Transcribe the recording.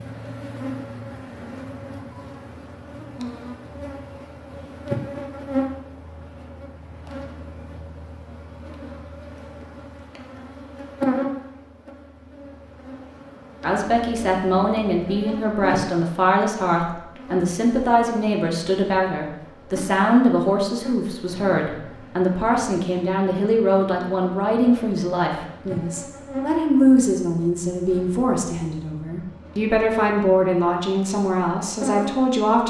As Becky sat moaning and beating her breast on the fireless hearth, and the sympathizing neighbours stood about her, the sound of a horse's hoofs was heard, and the parson came down the hilly road like one riding for his life. Yes, let him lose his money instead of being forced to hand it over. You better find board and lodging somewhere else, as I've told you often.